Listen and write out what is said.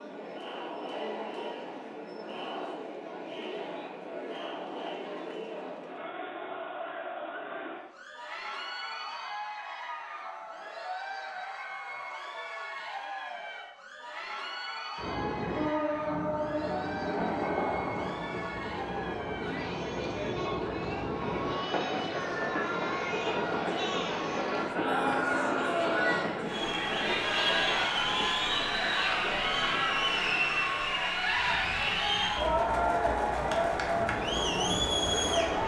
(no speech)